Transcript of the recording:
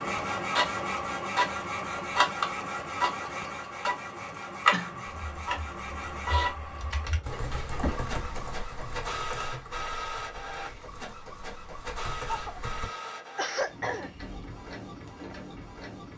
(no speech)